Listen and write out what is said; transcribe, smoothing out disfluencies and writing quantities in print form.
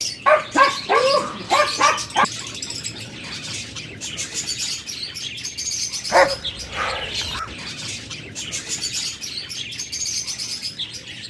(no speech)